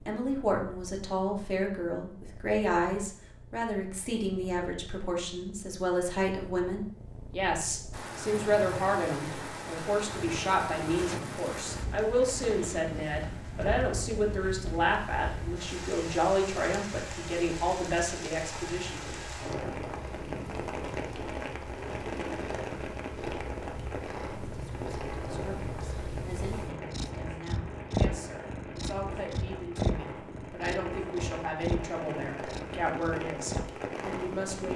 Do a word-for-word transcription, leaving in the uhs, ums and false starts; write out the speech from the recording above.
Emily Wharton was a tall, fair girl with gray eyes, rather exceeding the average proportions, as well as height of women. Yes, seems rather hard on them. They're forced to be shot by means of force. I will soon, said Ned, but I don't see what there is to laugh at unless you feel jolly triumphant for getting all the best of the expedition. Yes, sir. It's all cut deep into me, but I don't think we shall have any trouble there. Look out where it is. And we must wait